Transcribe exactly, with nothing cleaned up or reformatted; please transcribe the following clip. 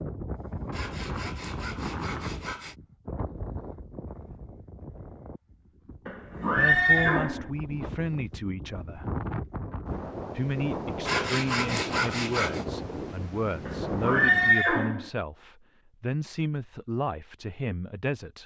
Therefore must we be friendly to each other. Too many extraneous heavy words, and words loaded he upon himself, then seemeth life to him a desert.